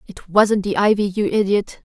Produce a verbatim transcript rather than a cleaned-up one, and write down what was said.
It wasn't the ivy, you idiot.